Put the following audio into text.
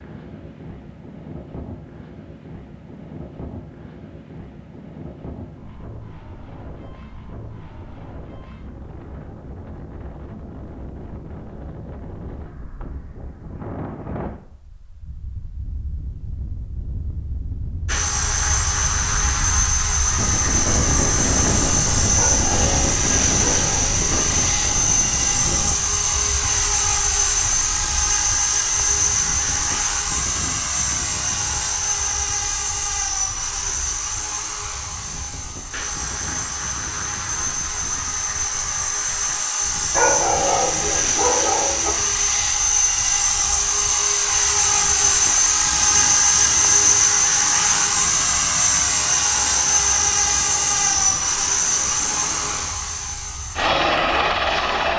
(no speech)